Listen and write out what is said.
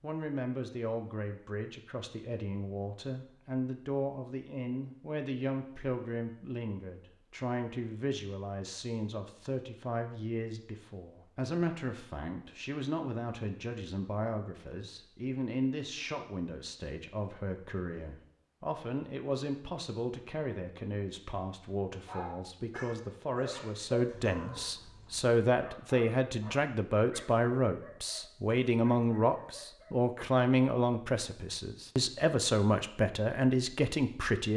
One remembers the old grey bridge across the eddying water and the door of the inn where the young pilgrim lingered, trying to visualize scenes of 35 years before. As a matter of fact, she was not without her judges and biographers, even in this shop window stage of her career. Often it was impossible to carry their canoes past waterfalls because the forests were so dense, so that they had to drag the boats by ropes, wading among rocks or climbing along precipices. It's ever so much better and is getting prettier